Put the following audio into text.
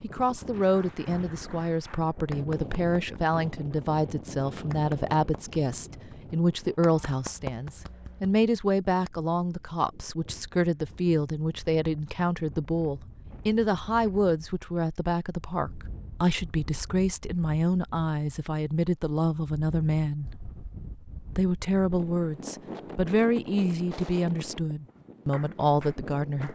He crossed the road at the end of the squire's property, where the parish of Allington divides itself from that of Abbot's Guest, in which the earl's house stands, and made his way back along the copse which skirted the field in which they had encountered the bull, into the high woods which were at the back of the park. "I should be disgraced in my own eyes if I admitted the love of another man." They were terrible words, but very easy to be understood. The moment all that the gardener had